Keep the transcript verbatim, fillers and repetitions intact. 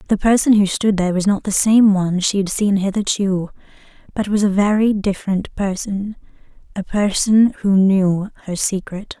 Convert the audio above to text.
The person who stood there was not the same one she had seen hitherto, but was a very different person, a person who knew her secret.